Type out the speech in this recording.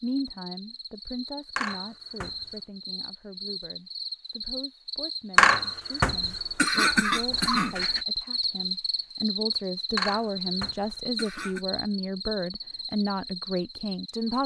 Meantime, the princess could not sleep for thinking of her bluebird. Suppose sportsmen shoot him, or eagle and kite attack him, and vultures devour him just as if he were a mere bird and not a great king.